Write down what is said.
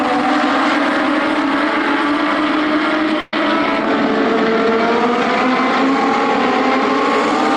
(no speech)